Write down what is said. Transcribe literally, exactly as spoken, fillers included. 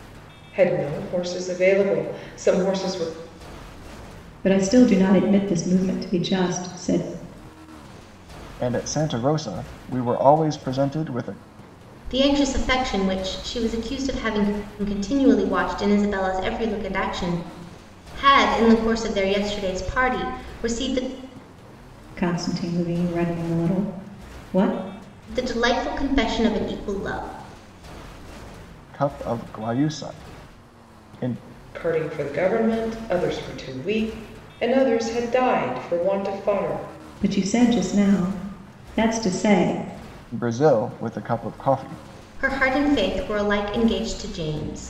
Had no horses available. Some horses were... But I still do not admit this movement to be just, said... And at Santa Rosa, we were always presented with a... The anxious affection which she was accused of having continually watched in Isabella's every look and action, had, in the course of their yesterday's party, received the... Constantine Levine, reddening a little. What? The delightful confession of an equal love. Cup of Guayusa. In parting for the government, others were too weak, and others had died for want of fodder. But you said just now, that's to say... Brazil with a cup of coffee. Her heart and faith were alike engaged to James.